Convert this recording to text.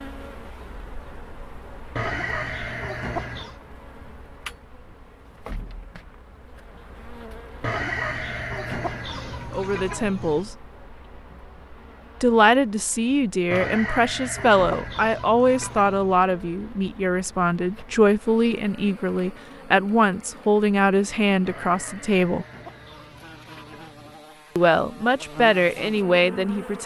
Over the temples. Delighted to see you, dear, and precious fellow. I always thought a lot of you, Mitya responded, joyfully and eagerly, at once holding out his hand across the table. Well, much better anyway than he pretended.